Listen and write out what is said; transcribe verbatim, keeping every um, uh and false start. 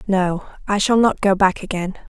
No, I shall not go back again.